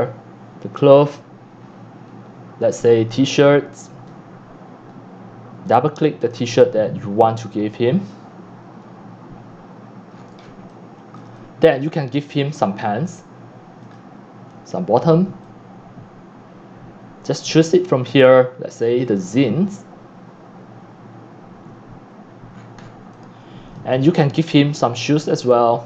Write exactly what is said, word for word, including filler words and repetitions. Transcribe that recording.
the cloth, let's say t-shirts, double click the t-shirt that you want to give him. Then you can give him some pants, some bottom. Just choose it from here, let's say the jeans. And you can give him some shoes as well.